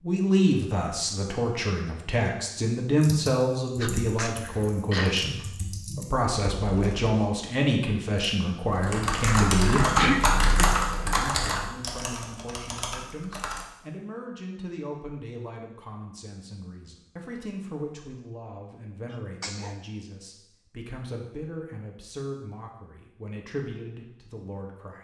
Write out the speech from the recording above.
We leave, thus, the torturing of texts in the dim cells of the Theological Inquisition, a process by which almost any confession required came to be and emerge into the open daylight of common sense and reason. Everything for which we love and venerate the man Jesus becomes a bitter and absurd mockery when attributed to the Lord Christ.